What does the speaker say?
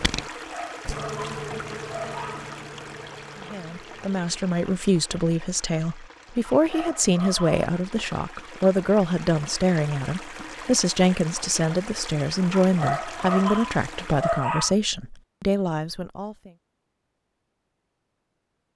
Again, the master might refuse to believe his tale. Before he had seen his way out of the shock, or the girl had done staring at him, Mrs. Jenkins descended the stairs and joined them, having been attracted by the conversation. Day lives when all things